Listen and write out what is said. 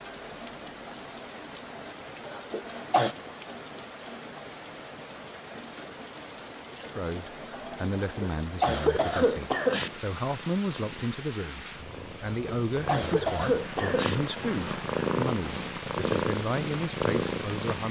Road, and the little man was nowhere to be seen. So Halfman was locked into the room, and the ogre and his wife brought him his food, money, which had been lying in his place for over 100